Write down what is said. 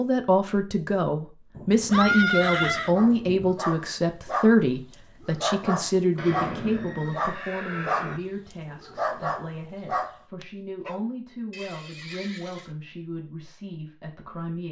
that offered to go, Miss Nightingale was only able to accept 30 that she considered would be capable of performing the severe tasks that lay ahead, for she knew only too well the grim welcome she would receive at the Crimea.